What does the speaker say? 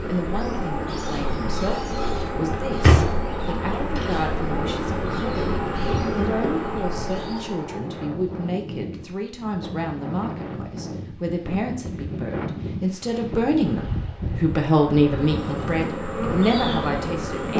And the one thing that he blamed himself for was this, that out of regard for the wishes of the company, he had only caused certain children to be whipped naked 3 times round the market place, where their parents had been burned, instead of burning them, who beheld neither meat nor bread. Never have I tasted